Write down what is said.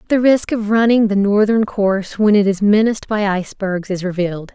The risk of running the northern course when it is menaced by icebergs is revealed.